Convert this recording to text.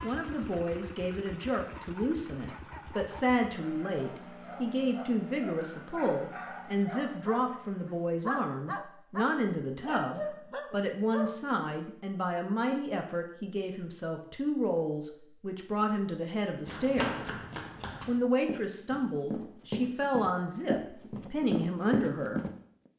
One of the boys gave it a jerk to loosen it, but sad to relate, he gave too vigorous a pull, and Zip dropped from the boy's arms, not into the tub, but at one side, and by a mighty effort he gave himself 2 rolls, which brought him to the head of the stairs. When the waitress stumbled, she fell on Zip, pinning him under her.